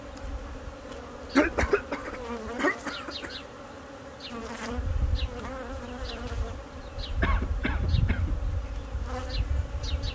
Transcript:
(no speech)